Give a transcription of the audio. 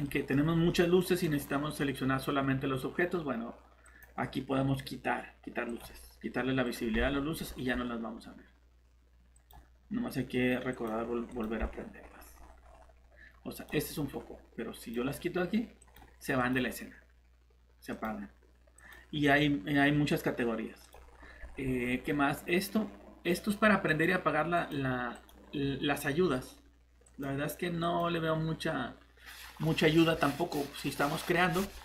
que tenemos muchas luces y necesitamos seleccionar solamente los objetos, bueno, aquí podemos quitar luces, quitarle la visibilidad a las luces y ya no las vamos a ver. Nomás hay que recordar volver a prenderlas. O sea, este es un foco, pero si yo las quito aquí, se van de la escena, se apagan. Y hay muchas categorías. ¿Qué más? Esto es para prender y apagar las ayudas. La verdad es que no le veo mucha ayuda tampoco si estamos creando.